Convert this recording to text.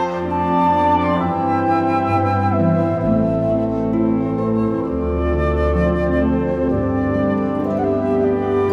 (no speech)